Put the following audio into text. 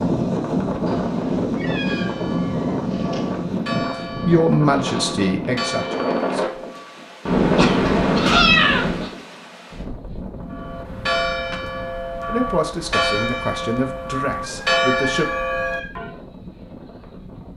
Your Majesty exaggerates. Philip was discussing the question of dress with the